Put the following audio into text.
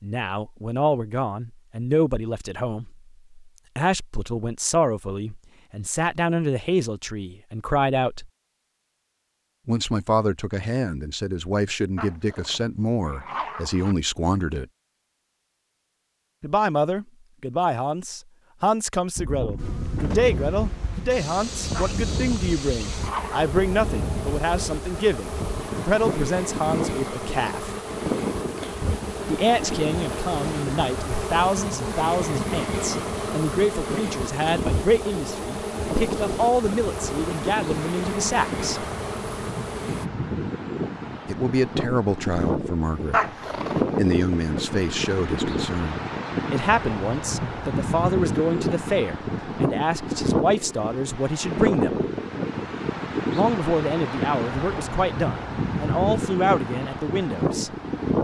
Now, when all were gone, and nobody left at home, Ashputtel went sorrowfully and sat down under the hazel tree and cried out, "Once my father took a hand and said his wife shouldn't give Dick a cent more, as he only squandered it." "Goodbye, Mother. Goodbye, Hans. Hans comes to Gretel. Good day, Gretel. Good day, Hans. What good thing do you bring?" "I bring nothing, but would have something given." Gretel presents Hans with a calf. The Ant King had come in the night with thousands and thousands of ants, and the grateful creatures had, by great industry, picked up all the millet seed and gathered them into the sacks. "It will be a terrible trial for Margaret," and the young man's face showed his concern. It happened once that the father was going to the fair and asked his wife's daughters what he should bring them. Long before the end of the hour, the work was quite done, and all flew out again at the windows.